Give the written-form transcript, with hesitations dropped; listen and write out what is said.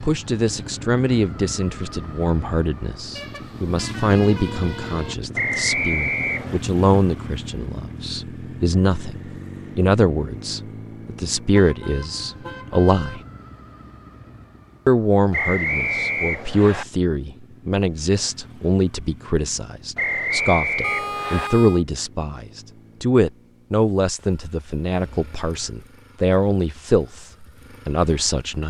Pushed to this extremity of disinterested warm-heartedness, we must finally become conscious that the Spirit, which alone the Christian loves, is nothing. In other words, that the Spirit is a lie. Pure warm-heartedness, or pure theory, men exist only to be criticized, scoffed at, and thoroughly despised. To it, no less than to the fanatical parson, they are only filth and other such nice.